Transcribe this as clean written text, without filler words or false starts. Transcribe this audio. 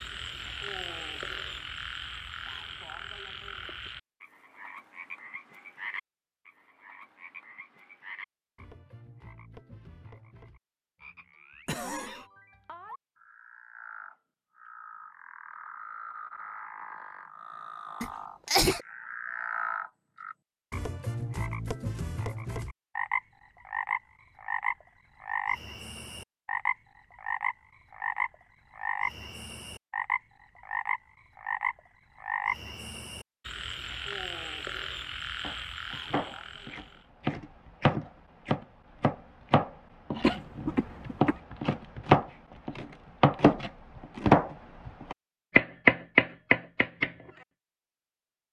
(no speech)